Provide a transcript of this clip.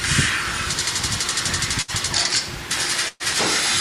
(no speech)